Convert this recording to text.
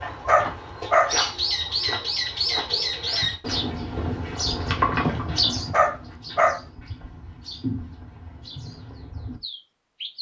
(no speech)